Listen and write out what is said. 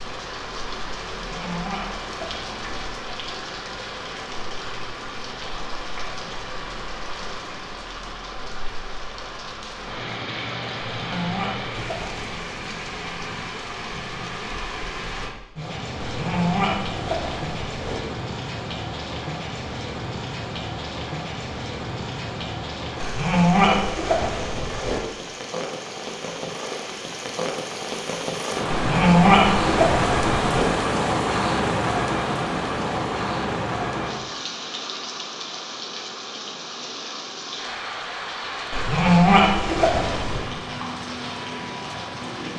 (no speech)